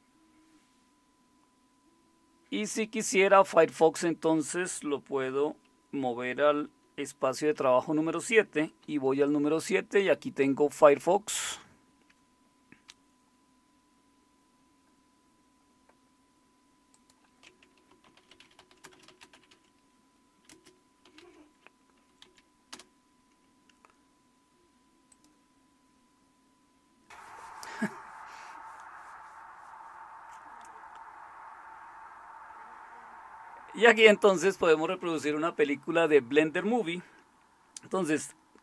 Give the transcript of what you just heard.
Y si quisiera Firefox, entonces lo puedo mover al espacio de trabajo número 7 y voy al número 7 y aquí tengo Firefox. Y aquí entonces podemos reproducir una película de Blender Movie. Entonces